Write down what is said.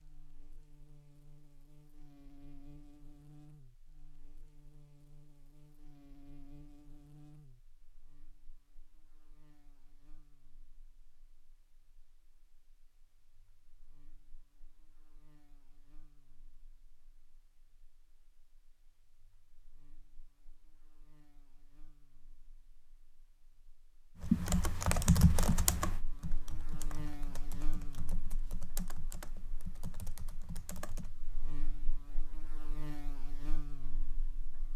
(no speech)